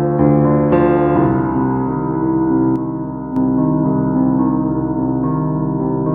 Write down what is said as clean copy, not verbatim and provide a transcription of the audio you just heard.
(no speech)